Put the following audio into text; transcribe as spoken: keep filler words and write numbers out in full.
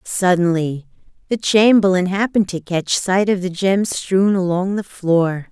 Suddenly, the Chamberlain happened to catch sight of the gems strewn along the floor.